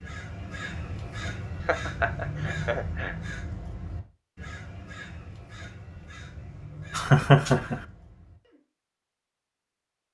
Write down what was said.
(no speech)